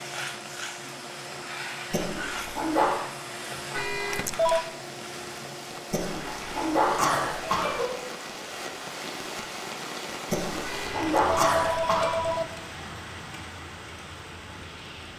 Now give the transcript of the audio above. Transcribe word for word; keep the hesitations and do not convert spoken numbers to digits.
(no speech)